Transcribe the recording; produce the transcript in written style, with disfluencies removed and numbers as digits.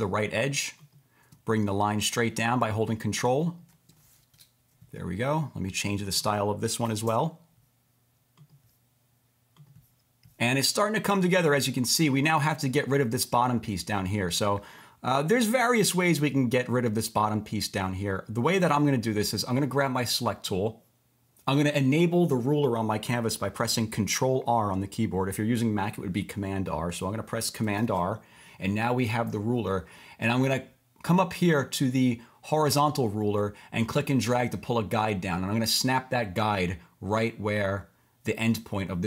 the right edge. Bring the line straight down by holding Control. There we go. Let me change the style of this one as well. And it's starting to come together, as you can see. We now have to get rid of this bottom piece down here. So there's various ways we can get rid of this bottom piece down here. The way that I'm going to do this is I'm going to grab my Select tool. I'm going to enable the ruler on my canvas by pressing Control-R on the keyboard. If you're using Mac, it would be Command-R. So I'm going to press Command-R, and now we have the ruler. And I'm going to come up here to the horizontal ruler and click and drag to pull a guide down. And I'm going to snap that guide right where the end point of this